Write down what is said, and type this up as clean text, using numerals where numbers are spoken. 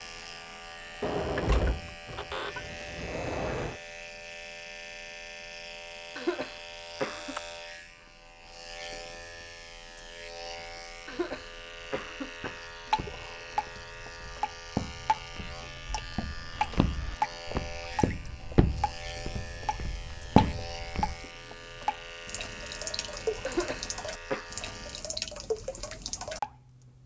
(no speech)